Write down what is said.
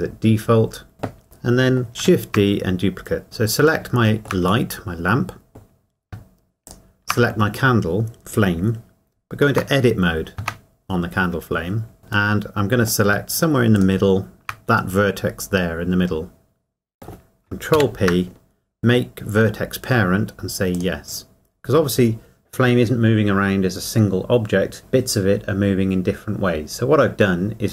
at default, and then Shift D and duplicate. So select my light, my lamp, select my candle flame, but go into edit mode on the candle flame, and I'm going to select somewhere in the middle, that vertex there in the middle. Control P, make vertex parent and say yes, because obviously flame isn't moving around as a single object, bits of it are moving in different ways. So what I've done is